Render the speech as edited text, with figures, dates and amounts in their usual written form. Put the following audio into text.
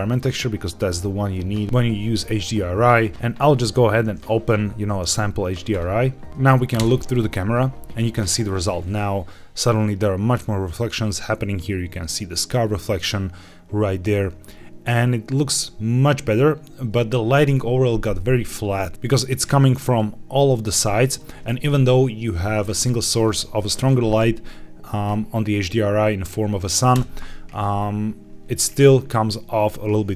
environment texture because that's the one you need when you use HDRI, and I'll just go ahead and open, you know, a sample HDRI. Now we can look through the camera and you can see the result. Now suddenly there are much more reflections happening here. You can see the scar reflection right there, and it looks much better, but the lighting overall got very flat because it's coming from all of the sides, and even though you have a single source of a stronger light on the HDRI in the form of a sun, it still comes off a little bit